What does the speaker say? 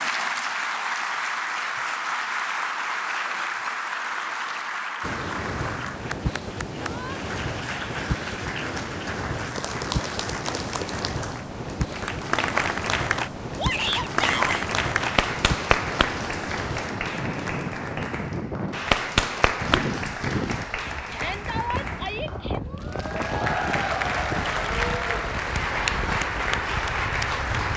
(no speech)